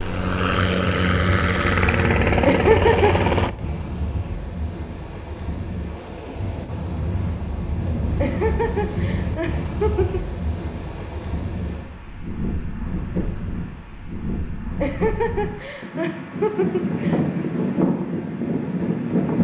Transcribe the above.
(no speech)